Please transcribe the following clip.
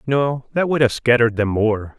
No, that would have scattered them more.